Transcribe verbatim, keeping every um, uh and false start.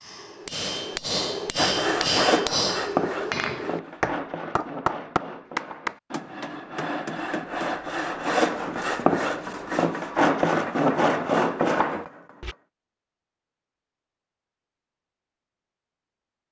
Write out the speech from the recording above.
(no speech)